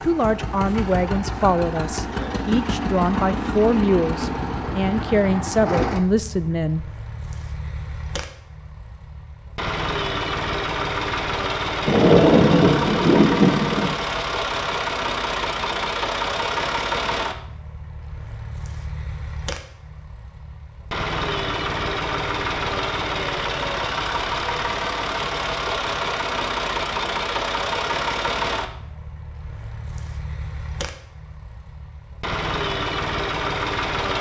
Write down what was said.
2 large army wagons followed us, each drawn by 4 mules, and carrying several enlisted men.